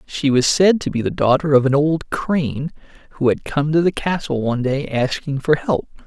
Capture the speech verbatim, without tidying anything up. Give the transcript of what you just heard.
She was said to be the daughter of an old crane who had come to the castle one day asking for help.